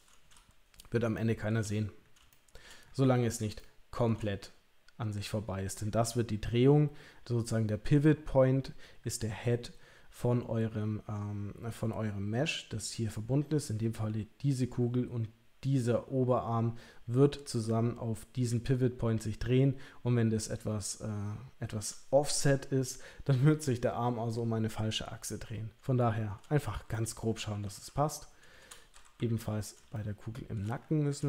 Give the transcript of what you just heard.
wird am Ende keiner sehen. Solange es nicht komplett an sich vorbei ist. Denn das wird die Drehung, sozusagen der Pivot Point ist der Head von eurem Mesh, das hier verbunden ist. In dem Fall diese Kugel und dieser Oberarm wird zusammen auf diesen Pivot Point sich drehen, und wenn das etwas Offset ist, dann wird sich der Arm also um eine falsche Achse drehen. Von daher einfach ganz grob schauen, dass es passt. Ebenfalls bei der Kugel im Nacken müssen